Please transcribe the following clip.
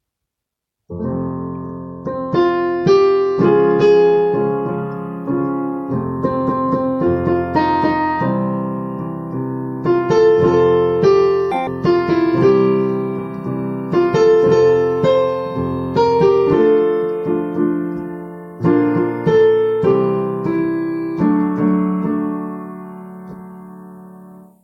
(no speech)